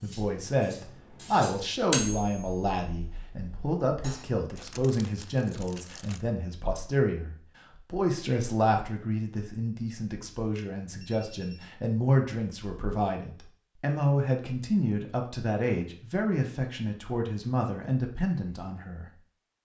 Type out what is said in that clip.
The boy said, "I will show you I am a laddie," and pulled up his kilt, exposing his genitals and then his posterior. Boisterous laughter greeted this indecent exposure and suggestion, and more drinks were provided. M.O. had continued, up to that age, very affectionate toward his mother and dependent on her.